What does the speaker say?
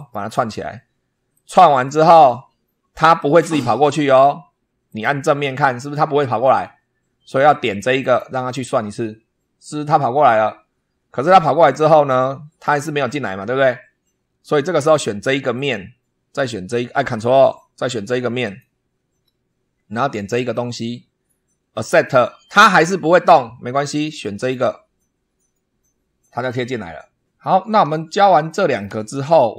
把它串起来，串完之后它不会自己跑过去哦，你按正面看是不是它不会跑过来，所以要点这一个让它去算一次，是不是它跑过来了，可是它跑过来之后呢它还是没有进来嘛，对不对？所以这个时候选这一个面，再选这一个Ctrl再选这一个面，然后点这一个东西 Accept， 它还是不会动没关系，选这一个它就贴进来了。好，那我们教完这两个之后，